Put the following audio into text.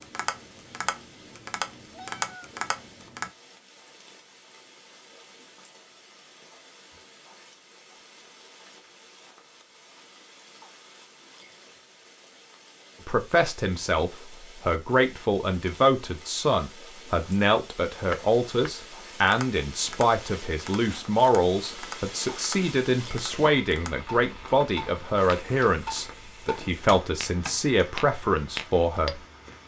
professed himself her grateful and devoted son, had knelt at her altars, and, in spite of his loose morals, had succeeded in persuading the great body of her adherents that he felt a sincere preference for her.